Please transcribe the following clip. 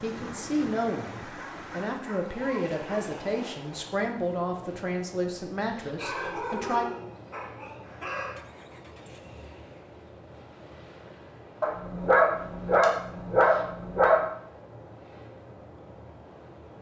He could see no one, and after a period of hesitation scrambled off the translucent mattress and tried.